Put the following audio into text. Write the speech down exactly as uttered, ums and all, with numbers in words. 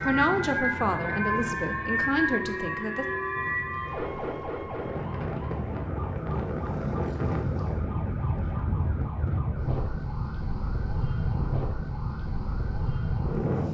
Her knowledge of her father and Elizabeth inclined her to think that the